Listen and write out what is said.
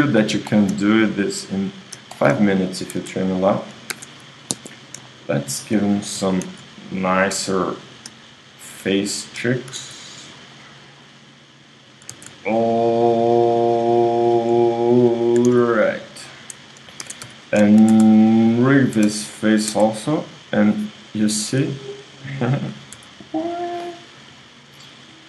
that you can do this in 5 minutes if you train a lot. Let's give him some nicer face tricks. Alright. And rig this face also, and you see